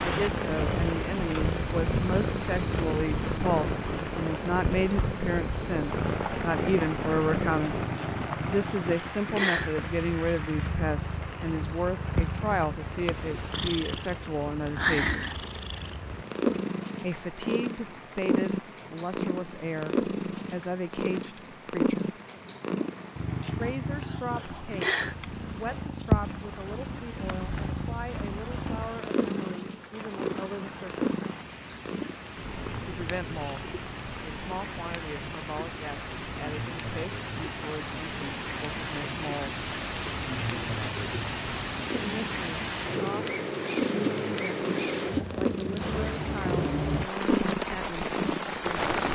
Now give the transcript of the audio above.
He did so, and the enemy was most effectually repulsed, and has not made his appearance since, not even for a reconnaissance. This is a simple method of getting rid of these pests, and is worth a trial to see if it be effectual in other cases. A fatigued, faded, lusterless air, as of a caged creature. Razor strop cake. Wet the strop with a little sweet oil and apply a little flour of emery evenly over the surface. To prevent mold, a small quantity of carbolic acid added to the cake before it's empty will prevent mold. Mystery, soft, like the whisperer tiles,